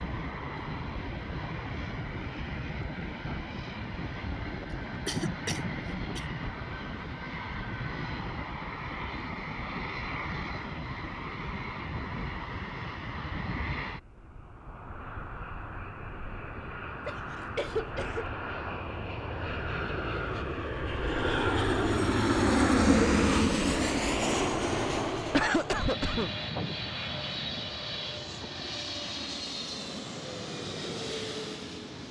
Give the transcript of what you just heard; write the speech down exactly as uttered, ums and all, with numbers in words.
(no speech)